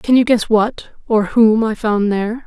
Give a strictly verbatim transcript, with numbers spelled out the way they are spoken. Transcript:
Can you guess what or whom I found there?